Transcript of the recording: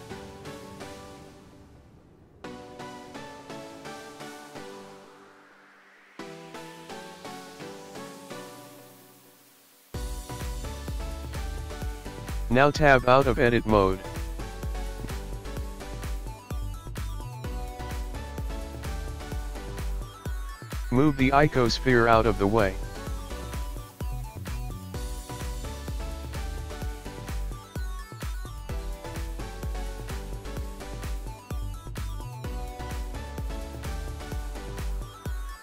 Now tab out of edit mode. Move the icosphere out of the way.